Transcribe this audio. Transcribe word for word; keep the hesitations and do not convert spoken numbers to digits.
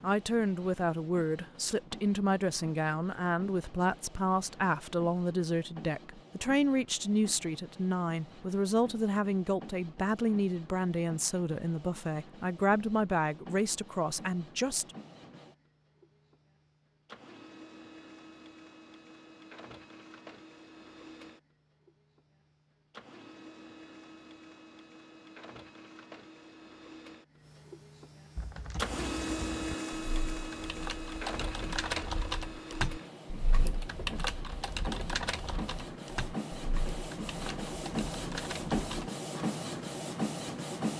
I turned without a word, slipped into my dressing gown, and, with Platts, passed aft along the deserted deck. The train reached New Street at nine, with the result of it having gulped a badly needed brandy and soda in the buffet. I grabbed my bag, raced across, and just...